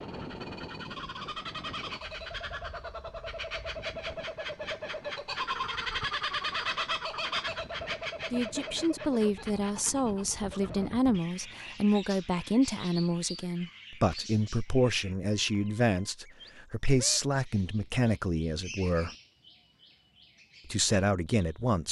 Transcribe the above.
The Egyptians believed that our souls have lived in animals and will go back into animals again. But in proportion as she advanced, her pace slackened mechanically, as it were, to set out again at once.